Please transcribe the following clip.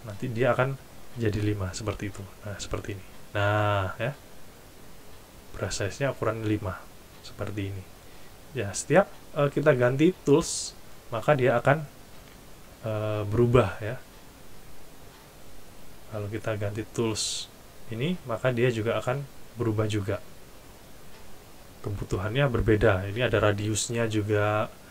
nanti dia akan jadi 5 seperti itu. Nah, seperti ini. Nah, ya. Brush size-nya ukuran 5 seperti ini. Ya, setiap kita ganti tools, maka dia akan berubah ya. Kalau kita ganti tools ini, maka dia juga akan berubah juga. Kebutuhannya berbeda. Ini ada radiusnya juga,